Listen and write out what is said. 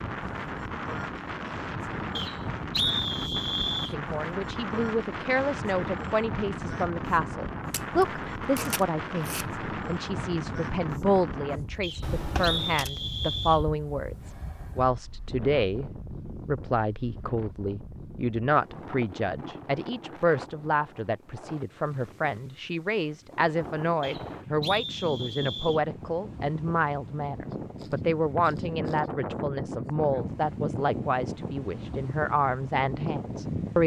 horn, which he blew with a careless note at 20 paces from the castle. "Look, this is what I think." And she seized the pen boldly and traced with firm hand the following words. "Whilst today," replied he coldly, "you do not prejudge." At each burst of laughter that proceeded from her friend, she raised, as if annoyed, her white shoulders in a poetical and mild manner. But they were wanting in that richfulness of mould that was likewise to be wished in her arms and hands.